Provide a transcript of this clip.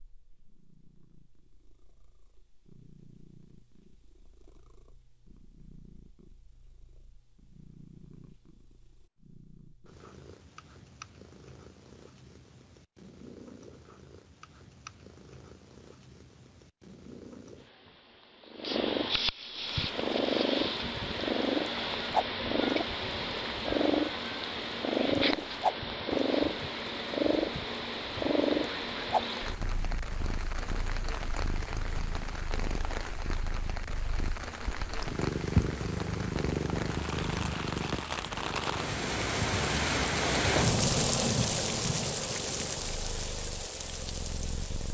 (no speech)